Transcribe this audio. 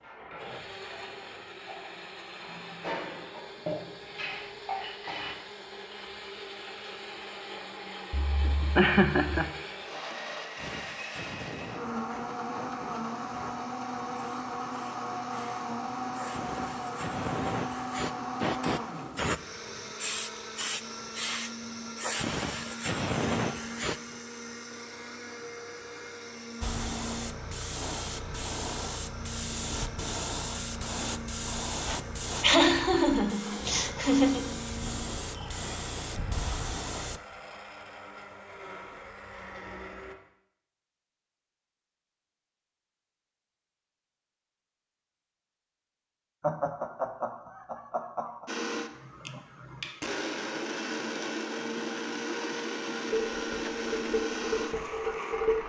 (no speech)